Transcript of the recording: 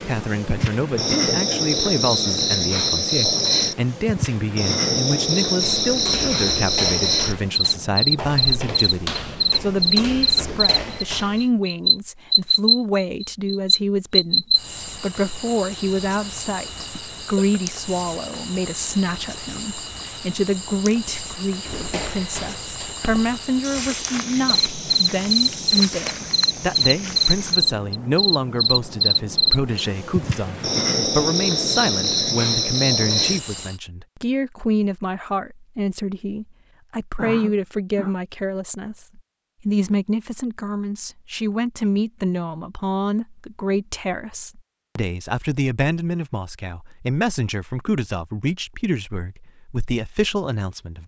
Catherine Petronova did actually play valses and the Enchanté, and dancing began, in which Nicholas still further captivated provincial society by his agility. So the bee spread his shining wings and flew away to do as he was bidden. But before he was out of sight, greedy Swallow made a snatch at him, and to the great grief of the princess, her messenger was eaten up then and there. That day, Prince Vasily no longer boasted of his protégé Kutúzov, but remained silent when the commander-in-chief was mentioned. "Dear Queen of my heart," answered he, "I pray you to forgive my carelessness." In these magnificent garments she went to meet the gnome upon the great terrace. Days after the abandonment of Moscow, a messenger from Kutúzov reached Petersburg with the official announcement of